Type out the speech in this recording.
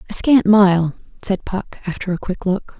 "A scant mile," said Puck after a quick look.